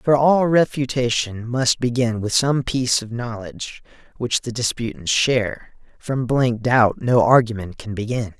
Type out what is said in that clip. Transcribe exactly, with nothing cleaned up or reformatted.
For all refutation must begin with some piece of knowledge which the disputants share. From blank doubt no argument can begin.